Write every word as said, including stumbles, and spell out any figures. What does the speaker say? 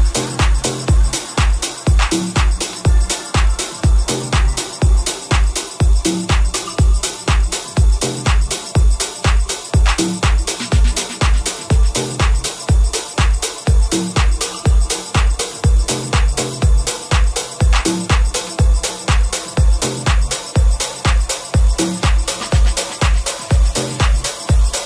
(no speech)